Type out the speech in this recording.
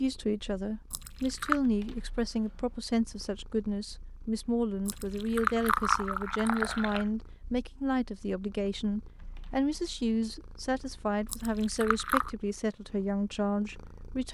used to each other. Miss Tilney expressing a proper sense of such goodness, Miss Morland with the real delicacy of a generous mind making light of the obligation, and Mrs. Hughes, satisfied with having so respectably settled her young charge,